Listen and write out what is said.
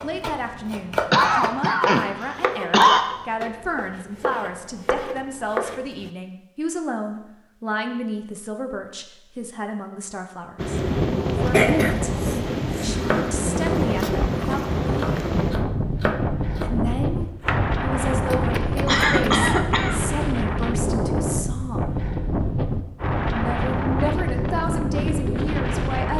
Late that afternoon, Alma, Ivra, and Eric gathered ferns and flowers to deck themselves for the evening. He was alone, lying beneath the silver birch, his head among the starflowers. For a minute, she looked steadily at them without blinking. And then, it was as though her pale face suddenly burst into a song. Never in 1,000 days and years would I